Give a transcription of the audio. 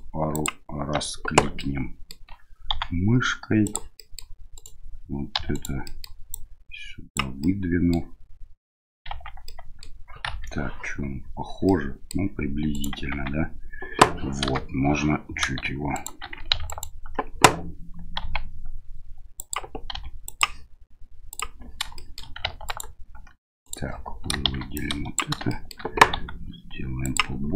пару раз кликнем мышкой. Вот это сюда выдвину. Так, что он похоже? Ну, приблизительно, да? Вот, можно чуть его так, выделим вот это, сделаем побольше.